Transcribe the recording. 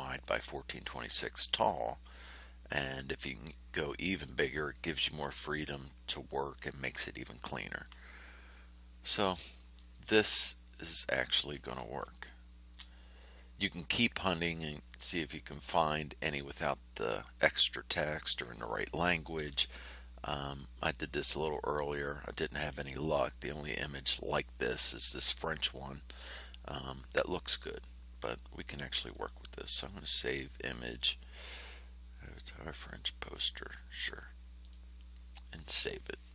wide by 1426 tall, and if you can go even bigger, it gives you more freedom to work and makes it even cleaner. So this is actually going to work. You can keep hunting and see if you can find any without the extra text or in the right language. I did this a little earlier. I didn't have any luck. The only image like this is this French one that looks good, but we can actually work with this. So I'm going to save image, Avatar French poster, sure, and save it.